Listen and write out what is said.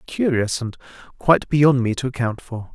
curious and quite beyond me to account for.